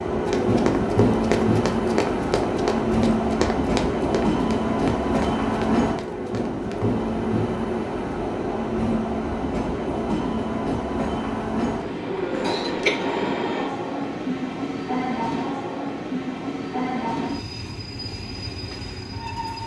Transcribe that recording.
(no speech)